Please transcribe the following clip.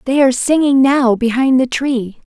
They are singing now behind the tree.